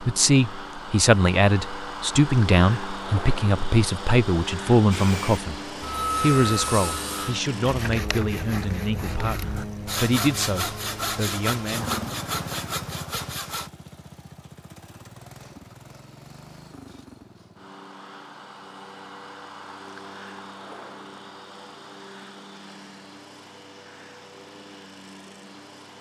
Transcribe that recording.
But see," he suddenly added, stooping down and picking up a piece of paper which had fallen from the coffin. "Here is a scroll." He should not have made Billy Herndon an equal partner, but he did so, though the young man...